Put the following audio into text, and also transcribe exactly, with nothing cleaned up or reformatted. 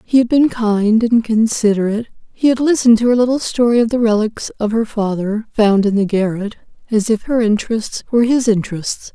He had been kind and considerate. He had listened to her little story of the relics of her father found in the garret, as if her interests were his interests.